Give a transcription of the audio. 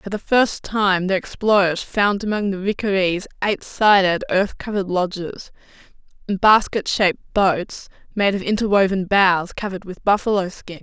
For the first time, the explorers found among the Rickarees 8-sided earth-covered lodges and basket-shaped boats made of interwoven boughs covered with buffalo skin.